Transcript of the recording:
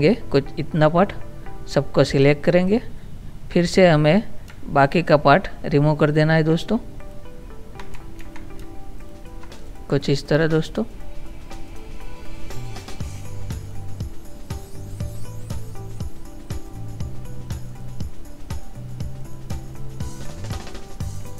कुछ इतना पार्ट सबको सिलेक्ट करेंगे। फिर से हमें बाकी का पार्ट रिमूव कर देना है दोस्तों, कुछ इस तरह दोस्तों।